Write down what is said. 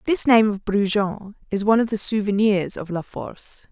This name of Brujon is one of the souvenirs of La Force.